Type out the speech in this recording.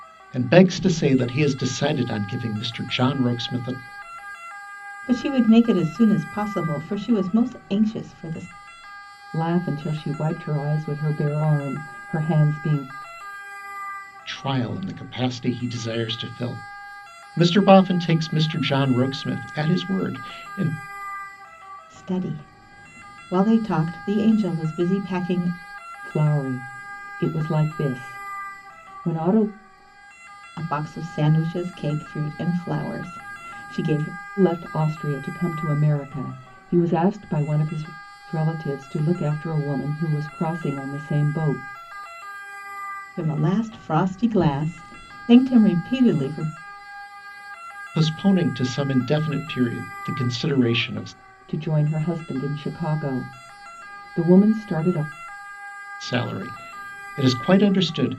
and begs to say that he has decided on giving Mr. John Rokesmith a... But she would make it as soon as possible, for she was most anxious for this. Laugh until she wiped her eyes with her bare arm, her hands being... trial in the capacity he desires to fill. Mr. Boffin takes Mr. John Rokesmith at his word and... Study. While they talked, the angel was busy packing... Flowery. It was like this. When Otto... a box of sandwiches, cake, fruit, and flowers. She left Austria to come to America. He was asked by one of his relatives to look after a woman who was crossing on the same boat. From the last frosty glass, thanked him repeatedly for postponing to some indefinite period the consideration of to join her husband in Chicago. The woman started a salary. It is quite understood